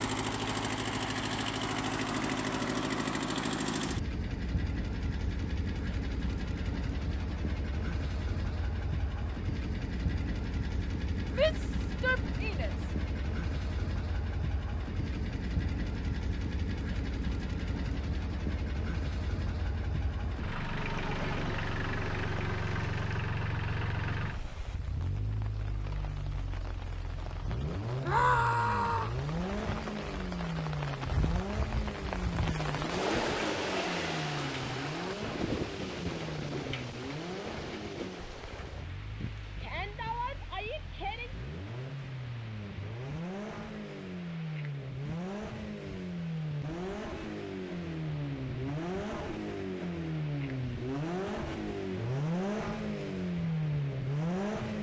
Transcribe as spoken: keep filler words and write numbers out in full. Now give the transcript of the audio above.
Mister Penis! ten dollars? Are you kidding?